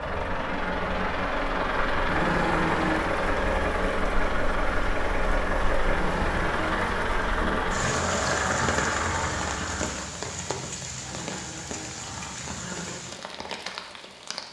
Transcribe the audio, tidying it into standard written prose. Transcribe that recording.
(no speech)